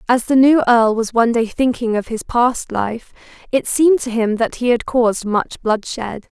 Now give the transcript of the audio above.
As the new Earl was one day thinking of his past life, it seemed to him that he had caused much bloodshed.